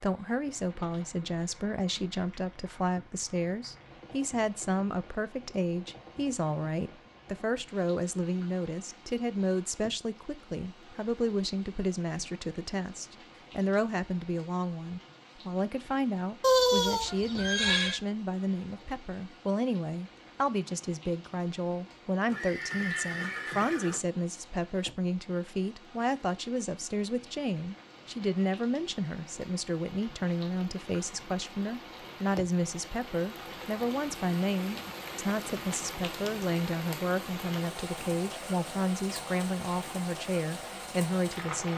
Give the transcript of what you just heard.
"Don't hurry so, Polly," said Jasper, as she jumped up to fly up the stairs. "He's had some a perfect age. He's all right." The first row, as Levine noticed, Tit had mowed specially quickly, probably wishing to put his master to the test, and the row happened to be a long one. All I could find out was that she had married an Englishman by the name of Pepper. "Well, anyway, I'll be just as big," cried Joel, "when I'm 13, so." "Phronsie," said Mrs. Pepper, springing to her feet. "Why, I thought she was upstairs with Jane." "She didn't ever mention her," said Mr. Whitney, turning around to face his questioner. "Not as Mrs. Pepper, never once by name." "It's not," said Mrs. Pepper, laying down her work and coming up to the cage, while Phronsie, scrambling off from her chair, and hurried to the scene.